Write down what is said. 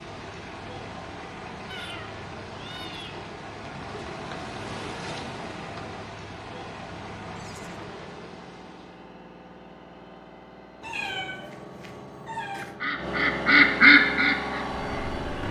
(no speech)